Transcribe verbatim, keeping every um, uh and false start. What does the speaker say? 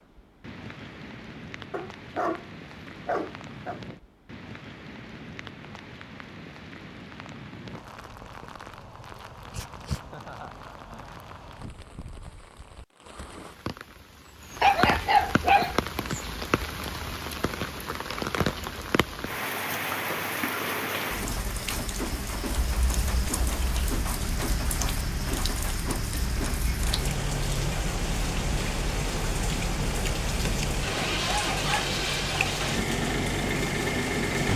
(no speech)